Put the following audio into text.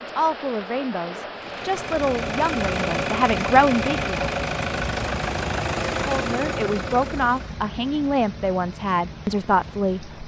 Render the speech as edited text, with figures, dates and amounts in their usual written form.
It's all full of rainbows, just little young rainbows that haven't grown big yet. I told her it was broken off a hanging lamp they once had," he answered thoughtfully.